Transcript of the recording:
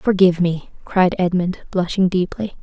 "Forgive me," cried Edmund, blushing deeply.